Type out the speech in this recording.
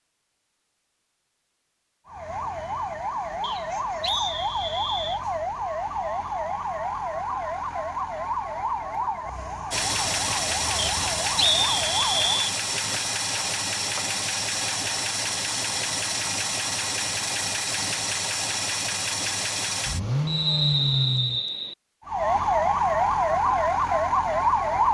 (no speech)